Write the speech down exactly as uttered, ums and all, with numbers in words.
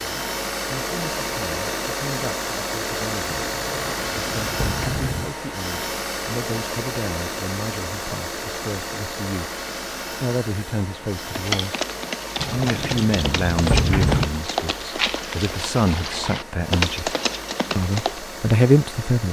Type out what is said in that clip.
fullness of time, it came back to the court of Nigel. The strength of every healthy age, and of those covered areas where Nigel had passed his first rusty youth. However, he turned his face to the wall. Only a few men lounged wearily in the streets, as if the sun had sucked their energy. Father, but I have emptied the feather.